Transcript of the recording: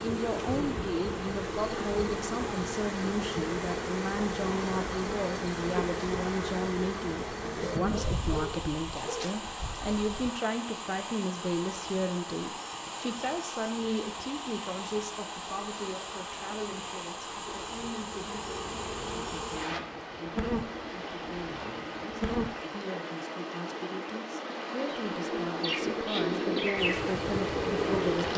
In your own case, you have talked about with some concerned emotion that man John Markle was in reality one John Maitland, like once of Market Lancaster, and you've been trying to frighten Miss Bayliss here until she felt suddenly acutely conscious of the poverty of her travel insurance after failing to repay the payment of after paying here these two conspirators. Here, to his dismayed surprise, the door was opened before there was